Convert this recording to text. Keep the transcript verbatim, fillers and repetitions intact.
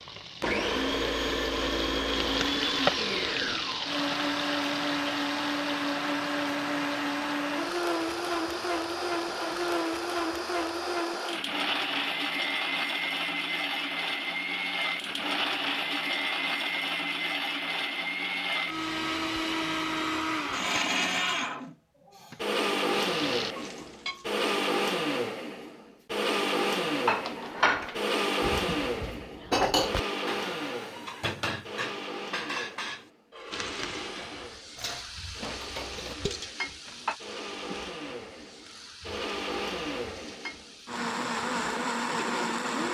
(no speech)